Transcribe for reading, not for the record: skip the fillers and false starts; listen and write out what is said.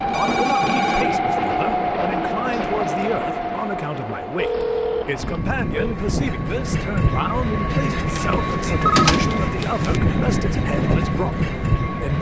I will not keep pace with the other, but incline towards the earth on account of my weight. Its companion, perceiving this, turned round and placed itself in such a position that the other could rest its head on its rump.